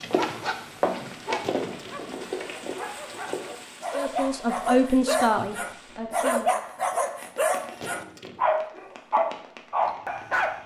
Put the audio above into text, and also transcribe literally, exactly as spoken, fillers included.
Circles of open sky. A